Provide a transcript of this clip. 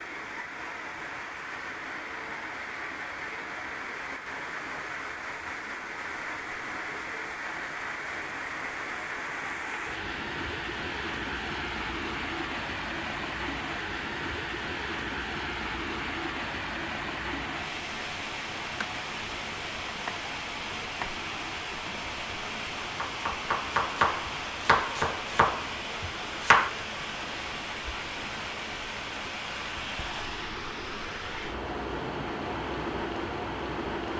(no speech)